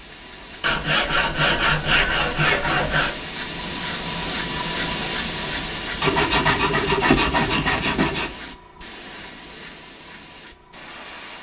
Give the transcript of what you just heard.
(no speech)